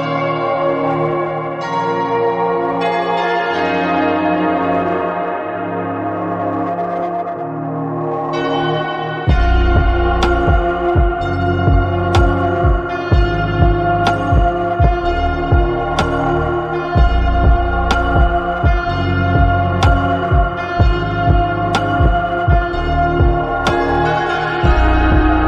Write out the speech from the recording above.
(no speech)